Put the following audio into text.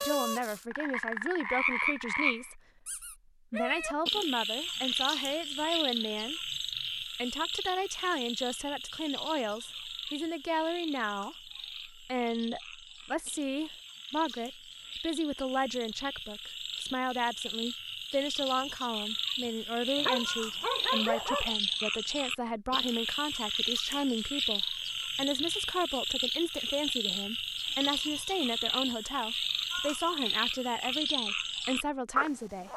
Joel will never forgive me if I've really broken the creature's knees. Then I telephoned Mother and saw Harriet's violin man and talked to that Italian Joe set up to clean the oils. He's in the gallery now. And let's see, Margaret, busy with the ledger and checkbook, smiled absently, finished a long column, made an orderly entry, and wiped her pen at the chance that had brought him in contact with these charming people. And as Mrs. Carbolt took an instant fancy to him, and as he was staying at their own hotel, they saw him after that every day, and several times a day.